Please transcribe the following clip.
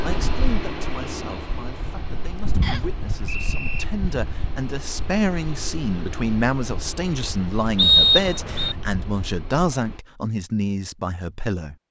I explained that to myself by the fact that they must be witnesses of some tender and despairing scene between Mademoiselle Stangerson lying in her bed and Monsieur Darzac on his knees by her pillow.